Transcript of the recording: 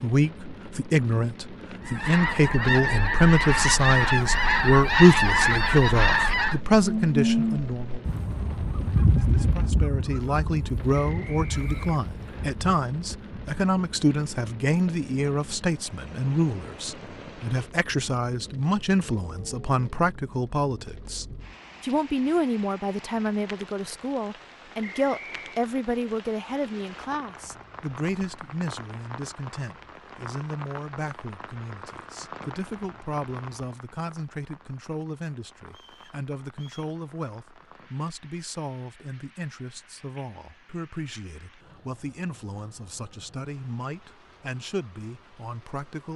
The weak, the ignorant, the incapable in primitive societies were ruthlessly killed off. The present condition a normal. Is this prosperity likely to grow or to decline? At times, economic students have gained the ear of statesmen and rulers and have exercised much influence upon practical politics. She won't be new anymore by the time I'm able to go to school, and guilt, everybody will get ahead of me in class. The greatest misery and discontent is in the more backward communities. The difficult problems of the concentrated control of industry and of the control of wealth must be solved in the interests of all. To appreciate it, what the influence of such a study might and should be on practical